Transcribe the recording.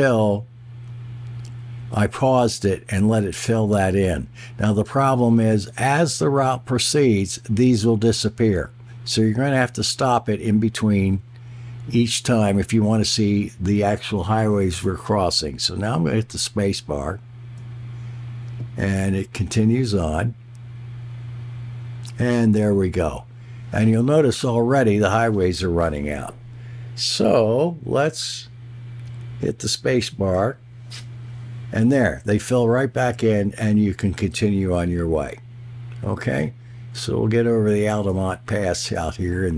fill, I paused it and let it fill that in. Now the problem is, as the route proceeds, these will disappear. So you're going to have to stop it in between each time if you want to see the actual highways we're crossing. So now I'm going to hit the space bar, and it continues on. And there we go. And you'll notice already the highways are running out. So let's hit the space bar, and there, they fill right back in, and you can continue on your way. Okay, so we'll get over the Altamont Pass out here.